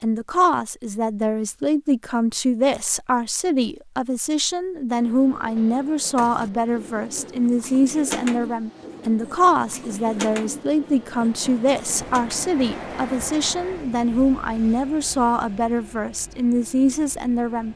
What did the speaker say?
And the cause is that there is lately come to this, our city, a physician than whom I never saw a better versed in diseases and their remedies. And the cause is that there is lately come to this, our city, a physician than whom I never saw a better versed in diseases and their remedies.